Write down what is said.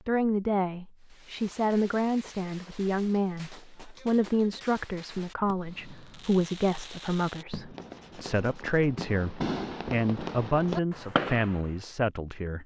During the day, she sat in the grandstand with a young man, one of the instructors from the college, who was a guest of her mother's. Set up trades here, and abundance of families settled here.